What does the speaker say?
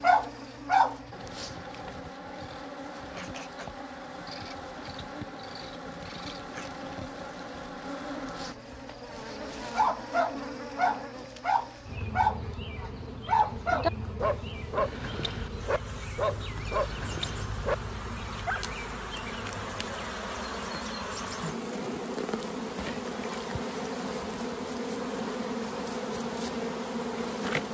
(no speech)